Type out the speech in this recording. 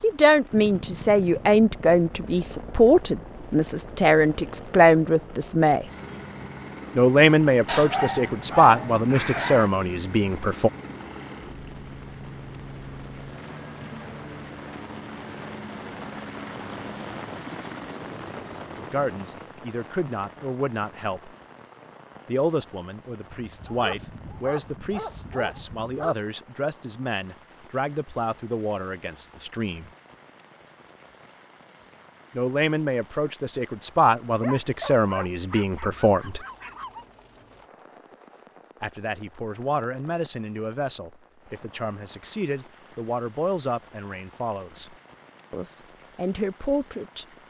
"You don't mean to say you ain't going to be supported," Mrs. Tarrant exclaimed with dismay. "No layman may approach the sacred spot while the mystic ceremony is being performed." Gardens either could not or would not help. The oldest woman, or the priest's wife, wears the priest's dress, while the others, dressed as men, drag the plow through the water against the stream. No layman may approach the sacred spot while the mystic ceremony is being performed. After that, he pours water and medicine into a vessel. If the charm has succeeded, the water boils up and rain follows. And her portrait